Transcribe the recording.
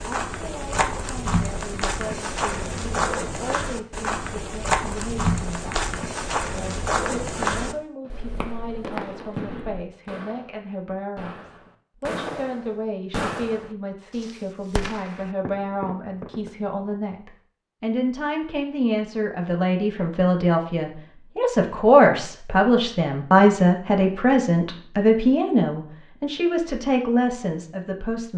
Keep smiling eyes from her face, her neck and her bare arms. When she turned away, she feared he might seize her from behind by her bare arm and kiss her on the neck. And in time came the answer of the lady from Philadelphia. Yes, of course, publish them. Liza had a present of a piano, and she was to take lessons of the postman.